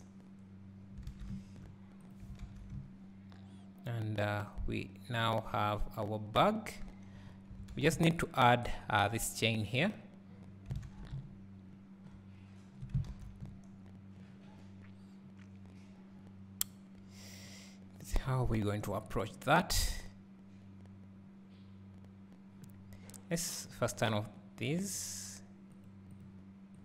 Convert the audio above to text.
And we now have our bag. We just need to add this chain here. How are we going to approach that? Let's first turn off these.